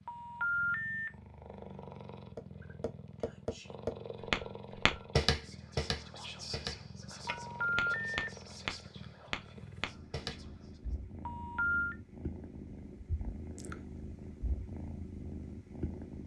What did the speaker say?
(no speech)